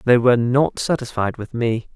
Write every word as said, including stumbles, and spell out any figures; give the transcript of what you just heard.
They were not satisfied with me.